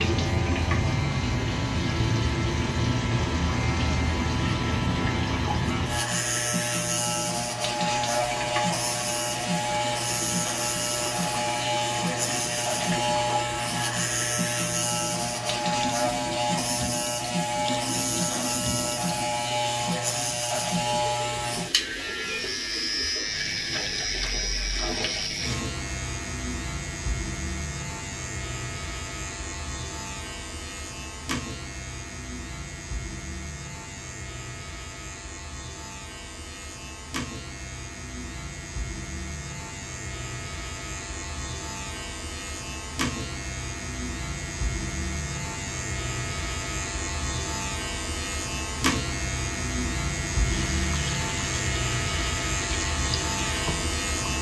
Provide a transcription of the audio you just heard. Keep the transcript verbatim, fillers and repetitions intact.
(no speech)